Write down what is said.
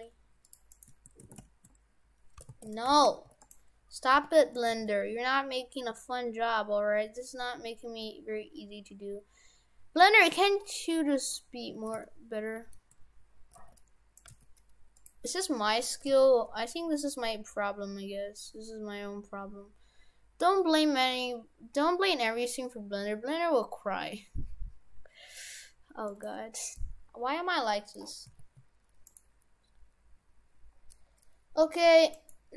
No. Stop it, Blender. You're not making a fun job, alright? This is not making me very easy to do. Blender, can't you just be better? Is this my skill? I think this is my problem, I guess. This is my own problem. Don't blame everything for Blender. Blender will cry. Oh god. Why am I like this? Okay.